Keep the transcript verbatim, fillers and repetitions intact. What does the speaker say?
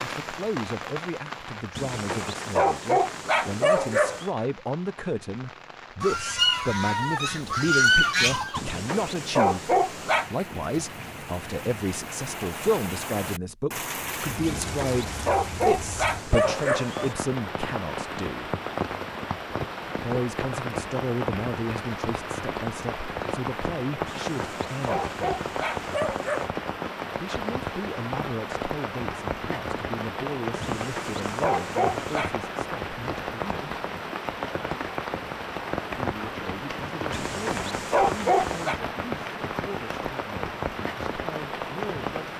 At the close of every act of the dramas of the stage, when they inscribe on the curtain, "This, the magnificent moving picture, cannot achieve." Likewise, after every successful film described in this book could be inscribed, "This, the Trenchant Ibsen cannot do." Poe's consequent struggle with the malady has been traced step by step, so the play should cannot fail. We should not be elaborate toll gates and plots to be laboriously lifted and lowered by the forces step mid-career.